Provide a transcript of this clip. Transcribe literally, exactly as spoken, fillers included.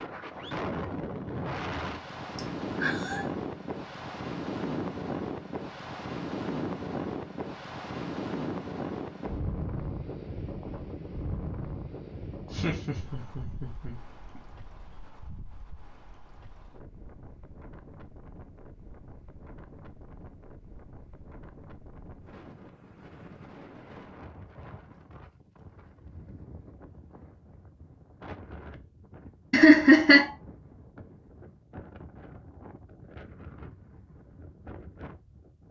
(no speech)